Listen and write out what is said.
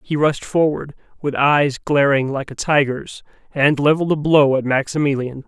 He rushed forward, with eyes glaring like a tiger's, and leveled a blow at Maximilian.